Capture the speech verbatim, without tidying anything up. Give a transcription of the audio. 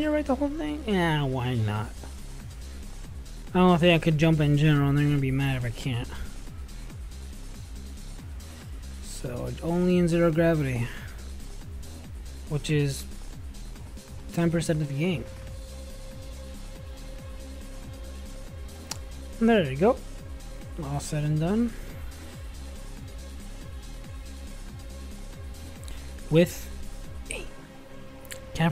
You write the whole thing? Yeah, why not? I don't think I could jump in general, and they're gonna be mad if I can't. So only in zero gravity, which is ten percent of the game. And there you go. All said and done. With